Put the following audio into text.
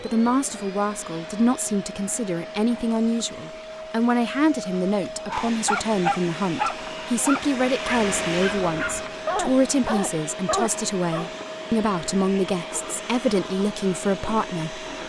but the masterful rascal did not seem to consider it anything unusual, and when I handed him the note upon his return from the hunt, he simply read it carelessly over once, tore it in pieces and tossed it away, about among the guests, evidently looking for a partner,